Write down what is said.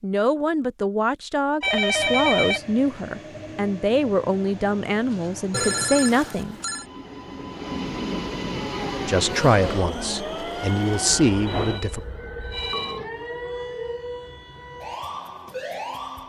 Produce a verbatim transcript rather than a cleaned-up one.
No one but the watchdog and the swallows knew her, and they were only dumb animals and could say nothing. Just try it once, and you will see what a difference.